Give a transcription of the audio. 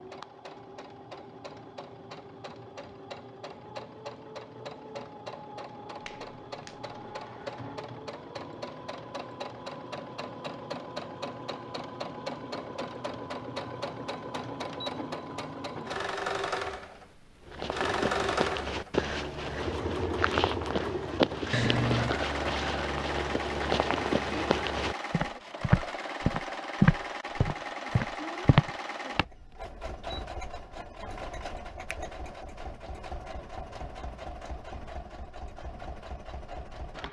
(no speech)